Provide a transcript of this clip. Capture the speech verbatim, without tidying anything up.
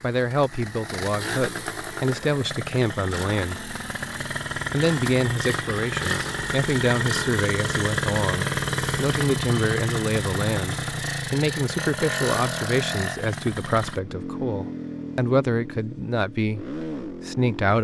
By their help he built a log hut and established a camp on the land, and then began his explorations, mapping down his survey as he went along, noting the timber and the lay of the land, and making superficial observations as to the prospect of coal, and whether it could not be sneaked out